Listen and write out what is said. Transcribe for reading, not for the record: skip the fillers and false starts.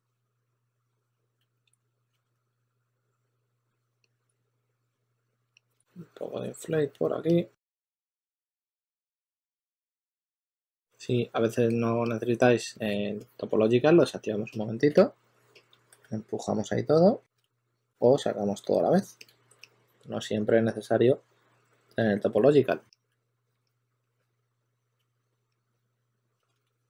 Un poco de flake por aquí. Si a veces no necesitáis Topological, lo desactivamos un momentito. Empujamos ahí todo. O sacamos todo a la vez. No siempre es necesario tener Topological.